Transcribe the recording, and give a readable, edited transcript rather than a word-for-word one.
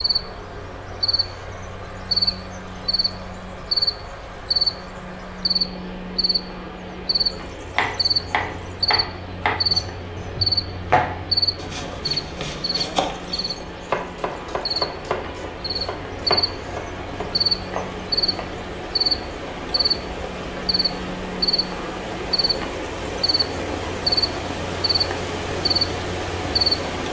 (no speech)